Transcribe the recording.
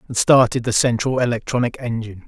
and started the central electronic engine.